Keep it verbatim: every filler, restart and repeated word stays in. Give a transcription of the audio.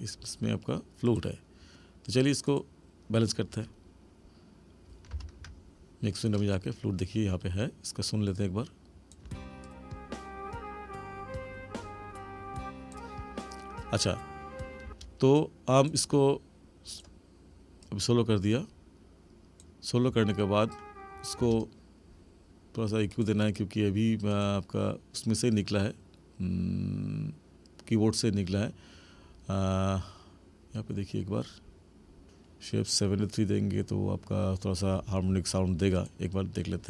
इस इसमें आपका फ्लूट है। तो चलिए इसको बैलेंस करते हैं। मिक्स विंडो में जाके फ्लूट देखिए यहाँ पे है, इसका सुन लेते हैं एक बार। अच्छा, तो हम इसको अब सोलो कर दिया। सोलो करने के बाद इसको थोड़ा सा इक्यू देना है, क्योंकि अभी आपका उसमें से निकला है, कीबोर्ड से निकला है। यहाँ पे देखिए एक बार शेप सेवेंटी थ्री देंगे तो आपका थोड़ा सा हार्मोनिक साउंड देगा, एक बार देख लेते हैं।